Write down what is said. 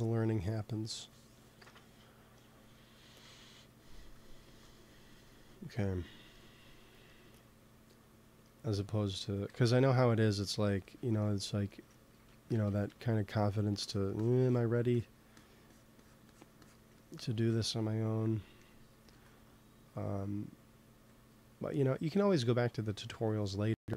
The learning happens. Okay. As opposed to, because I know how it is, it's like, you know, it's like, you know, that kind of confidence to, am I ready to do this on my own? But, you know, you can always go back to the tutorials later